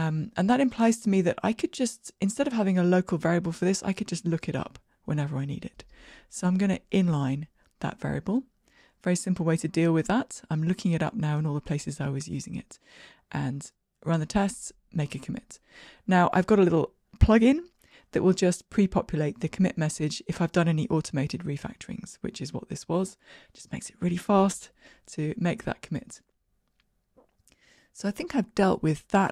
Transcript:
And that implies to me that I could just, instead of having a local variable for this, I could just look it up whenever I need it. So I'm going to inline that variable. Very simple way to deal with that. I'm looking it up now in all the places I was using it. And run the tests, make a commit. Now I've got a little plugin that will just pre-populate the commit message if I've done any automated refactorings, which is what this was. Just makes it really fast to make that commit. So I think I've dealt with that